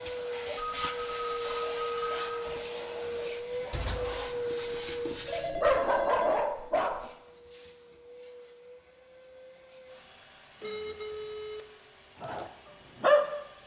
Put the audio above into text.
(no speech)